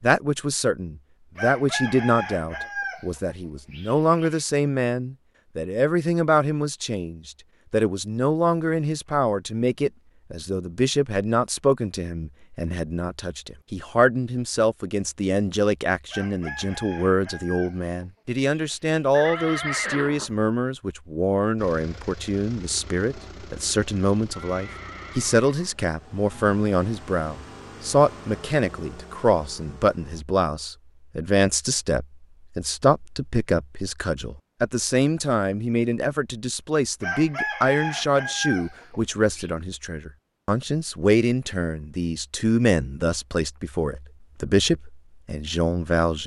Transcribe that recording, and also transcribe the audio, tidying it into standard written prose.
That which was certain, that which he did not doubt, was that he was no longer the same man, that everything about him was changed, that it was no longer in his power to make it as though the bishop had not spoken to him and had not touched him. He hardened himself against the angelic action and the gentle words of the old man. Did he understand all those mysterious murmurs which warn or importune the spirit at certain moments of life? He settled his cap more firmly on his brow, sought mechanically to cross and button his blouse, advanced a step, and stopped to pick up his cudgel. At the same time, he made an effort to displace the big iron-shod shoe which rested on his treasure. Conscience weighed in turn these two men thus placed before it, the bishop and Jean Valjean.